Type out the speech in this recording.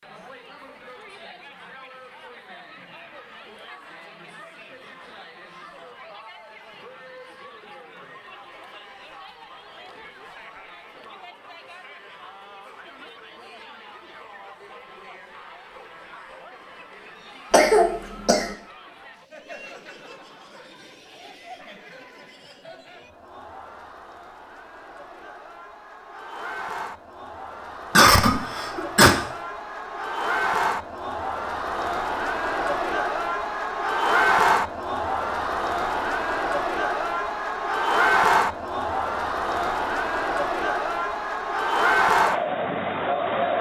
(no speech)